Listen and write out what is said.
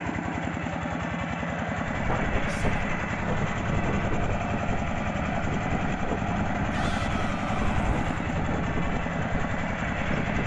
(no speech)